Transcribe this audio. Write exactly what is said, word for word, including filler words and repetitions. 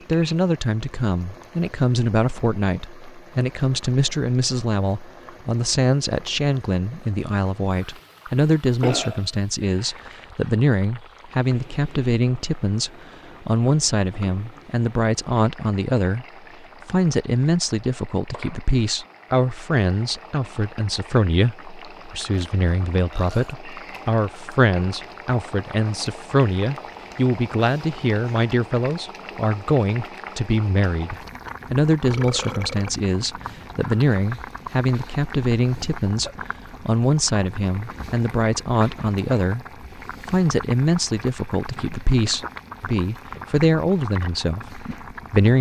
There is another time to come, and it comes in about a fortnight, and it comes to Mister and Missus Lammle on the sands at Shanglin in the Isle of Wight. Another dismal circumstance is, that Veneering, having the captivating Tippins on one side of him, and the bride's aunt on the other, finds it immensely difficult to keep the peace. Our friends, Alfred and Sophronia, pursues Veneering the Veiled Prophet, our friends, Alfred and Sophronia, you will be glad to hear, my dear fellows, are going to be married. Another dismal circumstance is, that Veneering, having the captivating Tippins on one side of him, and the bride's aunt on the other, finds it immensely difficult to keep the peace. B. For they are older than himself. Veneering